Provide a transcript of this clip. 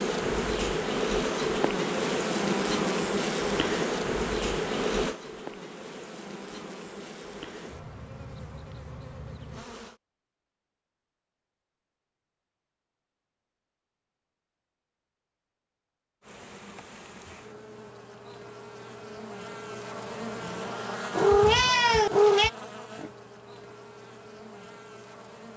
(no speech)